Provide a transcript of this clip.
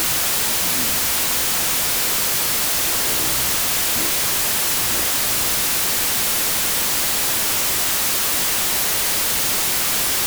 (no speech)